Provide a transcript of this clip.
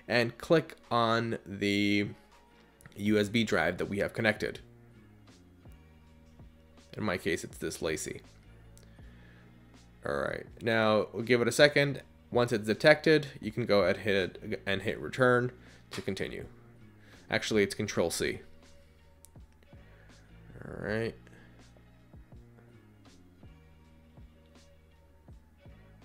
and click on the USB drive that we have connected. In my case, it's this LaCie. Alright, now we'll give it a second. Once it's detected, you can go ahead and hit return to continue. Actually, it's Control-C. Alright.